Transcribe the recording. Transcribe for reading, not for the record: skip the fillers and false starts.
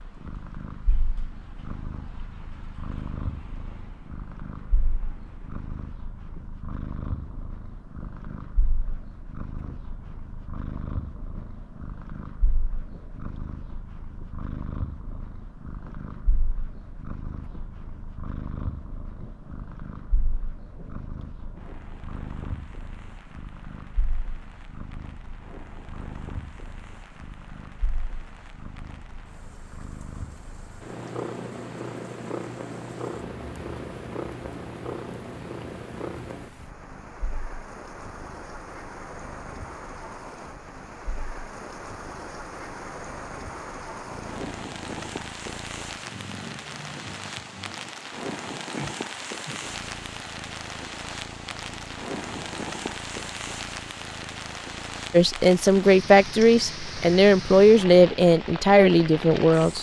In some great factories, and their employers live in entirely different worlds.